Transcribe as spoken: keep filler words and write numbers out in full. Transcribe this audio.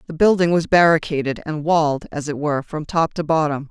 The building was barricaded and walled, as it were, from top to bottom.